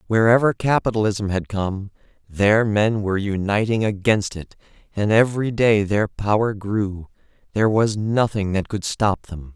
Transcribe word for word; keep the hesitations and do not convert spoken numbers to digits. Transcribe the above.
Wherever capitalism had come, there men were uniting against it, and every day their power grew. There was nothing that could stop them.